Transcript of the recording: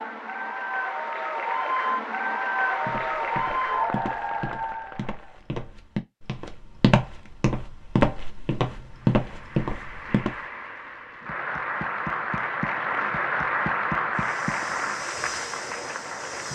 (no speech)